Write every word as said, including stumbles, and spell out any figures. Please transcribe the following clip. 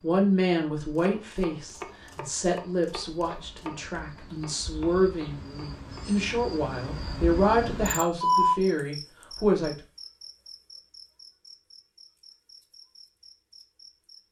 One man with white face and set lips watched the track unswervingly. In a short while, they arrived at the house of the fairy, who was like,